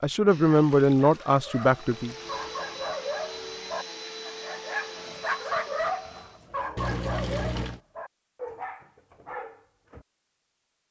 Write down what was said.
I should have remembered and not asked you back to tea.